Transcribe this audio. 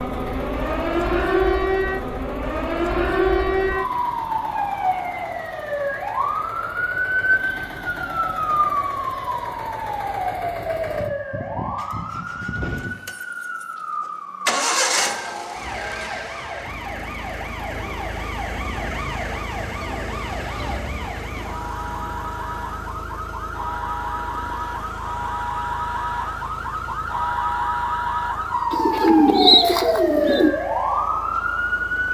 (no speech)